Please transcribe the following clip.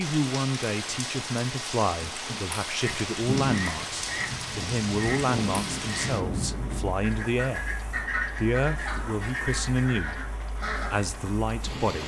who one day teacheth men to fly will have shifted all landmarks. To him will all landmarks themselves fly into the air. The earth will he christen anew as the light body.